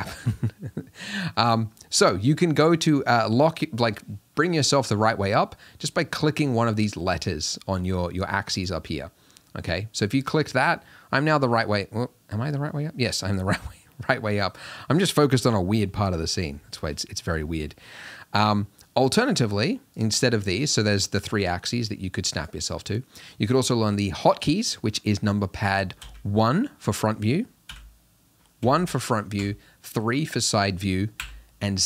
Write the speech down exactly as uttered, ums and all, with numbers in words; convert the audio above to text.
happen. um, so you can go to uh, lock, like bring yourself the right way up just by clicking one of these letters on your, your axes up here. Okay, so if you clicked that, I'm now the right way. Well, am I the right way up? Yes, I'm the right way, right way up. I'm just focused on a weird part of the scene. That's why it's, it's very weird. Um, alternatively, instead of these, so there's the three axes that you could snap yourself to. You could also learn the hotkeys, which is number pad one for front view, one for front view, three for side view, and